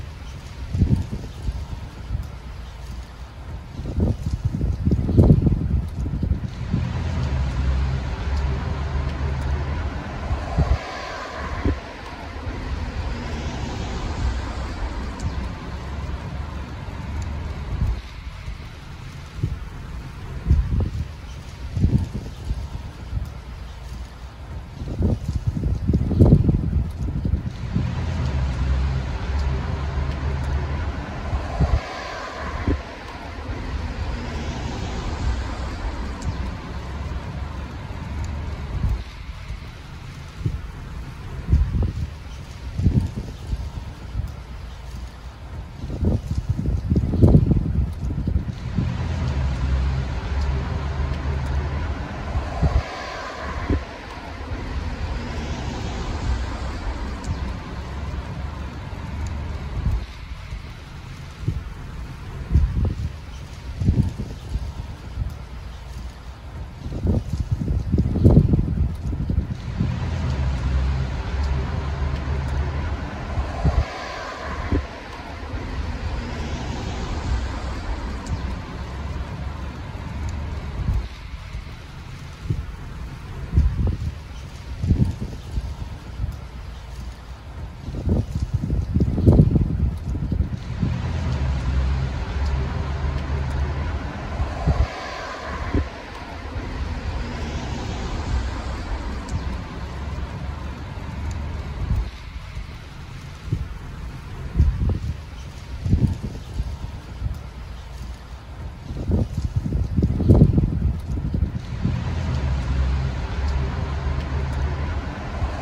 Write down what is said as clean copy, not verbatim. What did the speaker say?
(no speech)